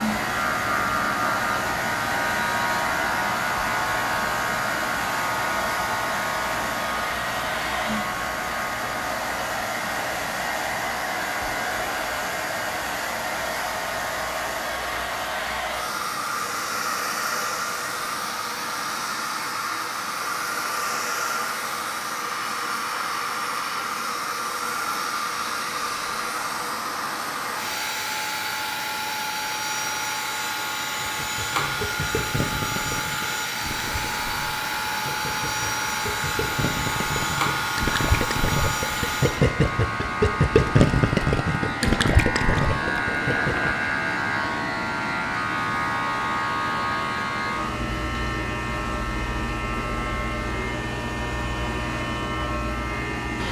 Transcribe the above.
(no speech)